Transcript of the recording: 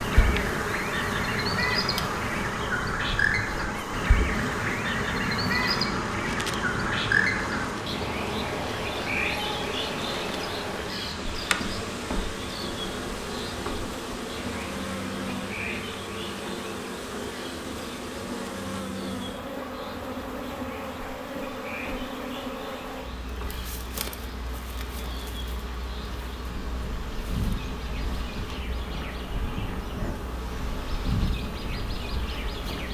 (no speech)